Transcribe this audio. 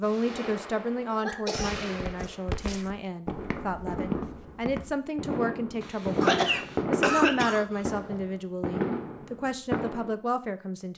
only to go stubbornly on towards my aim and I shall attain my end, thought Levin. And it's something to work and take trouble for. This is not a matter of myself individually. The question of the public welfare comes into